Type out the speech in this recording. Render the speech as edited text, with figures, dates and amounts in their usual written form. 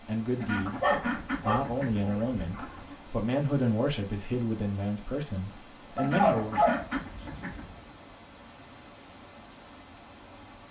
and good deeds, not only in a woman, but manhood and worship is hid within man's person, and many are worshipped.